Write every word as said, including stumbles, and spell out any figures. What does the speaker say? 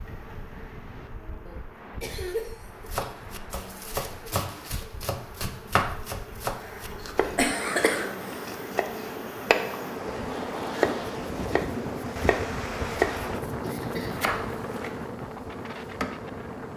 (no speech)